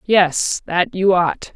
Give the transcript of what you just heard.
Yes, that you ought.